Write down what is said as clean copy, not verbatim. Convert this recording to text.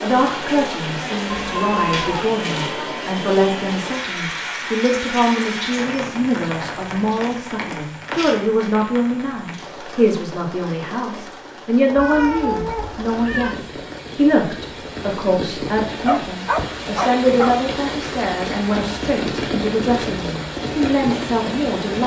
Dark curtains seemed to rise before him, and for less than a second he looked upon the mysterious universe of moral suffering. Surely he was not the only man. His was not the only house. And yet no one knew, no one guessed. He looked, of course, at nothing, ascended another flight of stairs, and went straight into the dressing room. Nothing lent itself more to